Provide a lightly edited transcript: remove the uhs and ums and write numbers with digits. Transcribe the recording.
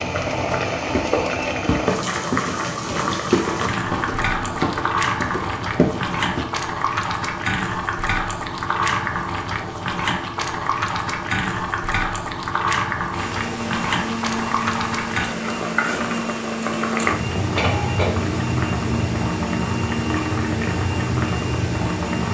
(no speech)